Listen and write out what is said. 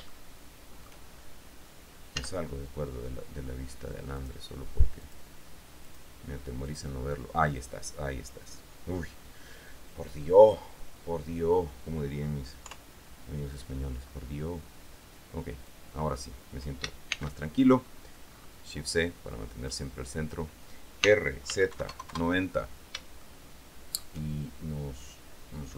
Me salgo de acuerdo de la vista de alambre solo porque me atemoriza no verlo. Ahí estás, ahí estás. Uy, por Dios, como dirían mis amigos españoles, por Dios. Ok, ahora sí, me siento más tranquilo. Shift C para mantener siempre el centro. R, Z, 90. Y nos